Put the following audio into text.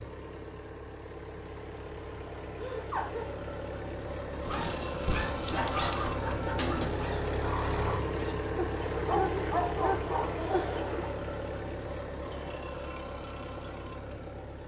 (no speech)